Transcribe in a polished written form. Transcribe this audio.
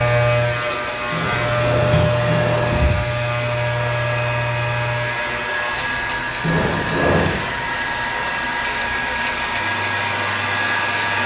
(no speech)